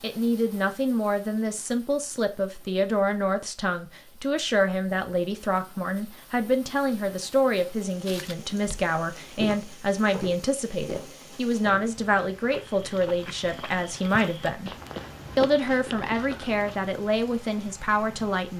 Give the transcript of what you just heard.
It needed nothing more than this simple slip of Theodora North's tongue to assure him that Lady Throckmorton had been telling her the story of his engagement to Miss Gower, and, as might be anticipated, he was not as devoutly grateful to her ladyship as he might have been. Shielded her from every care that it lay within his power to lighten,